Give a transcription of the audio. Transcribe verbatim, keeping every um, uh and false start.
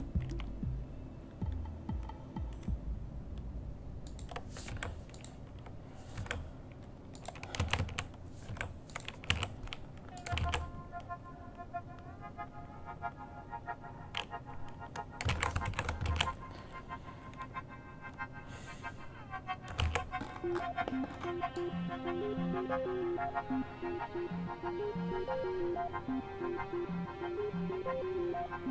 (no speech)